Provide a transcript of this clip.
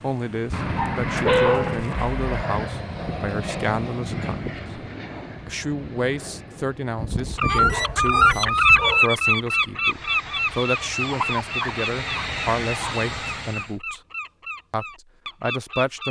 Only this, that she drove him out of the house by her scandalous conduct. She weighs 13 ounces against 2 pounds for a single ski boot, so that shoe and finesse put together are less weight than a boot. But I dispatched